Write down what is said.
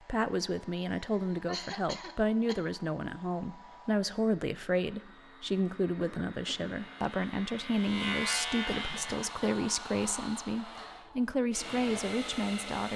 Pat was with me, and I told him to go for help, but I knew there was no one at home, and I was horridly afraid, she concluded with another shiver. Stubborn, entertaining, and those stupid pistols Clarice Gray sends me. And Clarice Gray is a rich man's daughter.